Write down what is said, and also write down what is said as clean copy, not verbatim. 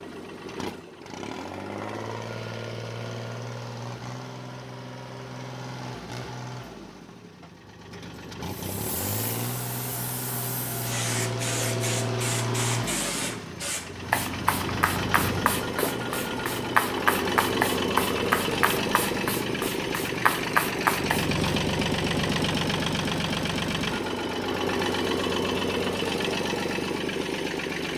(no speech)